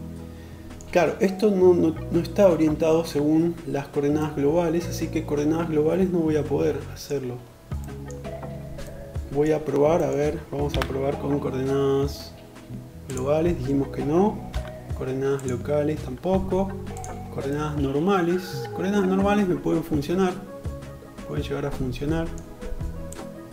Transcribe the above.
Claro, esto no está orientado según las coordenadas globales, así que coordenadas globales no voy a poder hacerlo. Voy a probar, a ver, vamos a probar con coordenadas globales, dijimos que no. Coordenadas locales tampoco. Coordenadas normales me pueden funcionar, pueden llegar a funcionar.